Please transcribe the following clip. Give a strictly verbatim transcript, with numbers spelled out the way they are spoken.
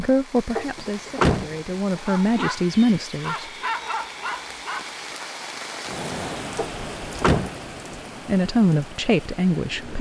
Or perhaps as secretary to one of Her Majesty's ministers. In a tone of chafed anguish,